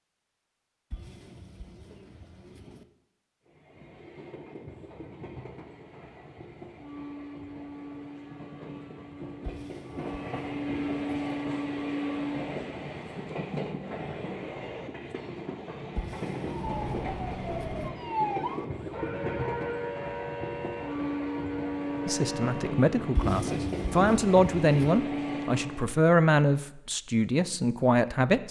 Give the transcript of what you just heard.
Systematic medical classes. If I am to lodge with anyone, I should prefer a man of studious and quiet habits,